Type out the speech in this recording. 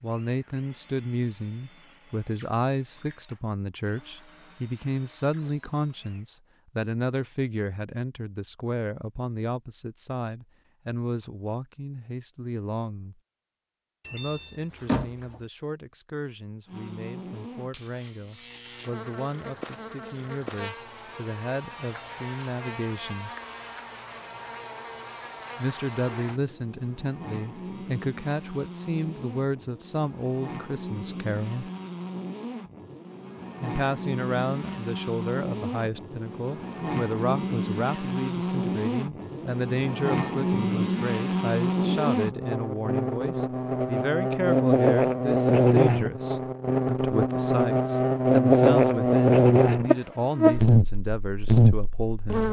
While Nathan stood musing, with his eyes fixed upon the church, he became suddenly conscious that another figure had entered the square upon the opposite side, and was walking hastily along. The most interesting of the short excursions we made from Fort Wrangell was the one up the Stickeen River to the head of steam navigation. Mr. Dudley listened intently, and could catch what seemed the words of some old Christmas carol. In passing around the shoulder of the highest pinnacle, where the rock was rapidly disintegrating and the danger of slipping was great, I shouted in a warning voice, "Be very careful here, this is dangerous." With the sights and the sounds within, it needed all Nathan's endeavors to uphold him.